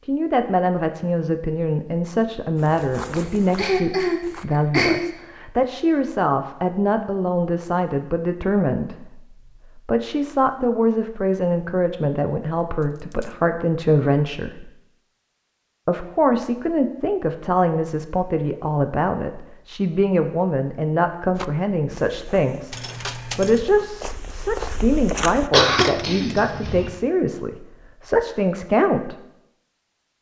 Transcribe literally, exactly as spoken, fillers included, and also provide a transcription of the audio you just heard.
She knew that Madame Ratigno's opinion in such a matter would be next to valueless, that she herself had not alone decided but determined. But she sought the words of praise and encouragement that would help her to put heart into a venture. Of course, he couldn't think of telling Missus Pontellier all about it, she being a woman and not comprehending such things. But it's just such scheming trifles that we've got to take seriously. Such things count.